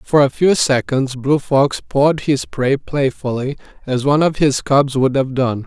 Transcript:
For a few seconds, Blue Fox pawed his prey playfully, as one of his cubs would have done.